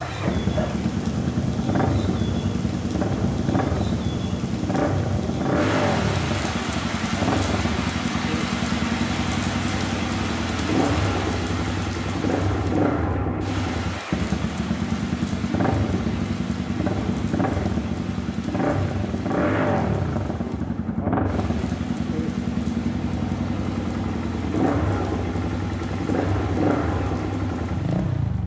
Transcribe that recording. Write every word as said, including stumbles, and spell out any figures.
(no speech)